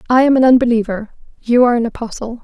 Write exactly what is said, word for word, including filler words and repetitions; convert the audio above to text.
I am an unbeliever. You are an apostle.